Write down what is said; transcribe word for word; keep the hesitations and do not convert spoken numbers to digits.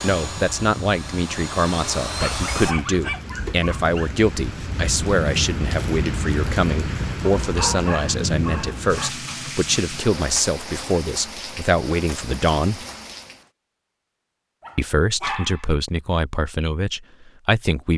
No, that's not like Dmitry Karamazov that he couldn't do. And if I were guilty, I swear I shouldn't have waited for your coming, or for the sunrise as I meant it first, but should have killed myself before this, without waiting for the dawn. First, interposed Nikolai Parfenovich, I think we